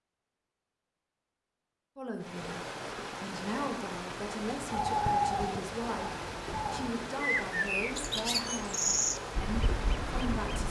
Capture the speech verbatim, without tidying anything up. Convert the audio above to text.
followed me, and now died that unless he took her to be his wife, she would die by her own fair hand, and from that